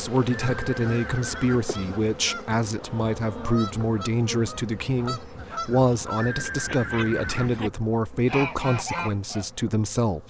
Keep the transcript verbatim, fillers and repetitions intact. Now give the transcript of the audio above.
or detected in a conspiracy which, as it might have proved more dangerous to the king, was on its discovery attended with more fatal consequences to themselves.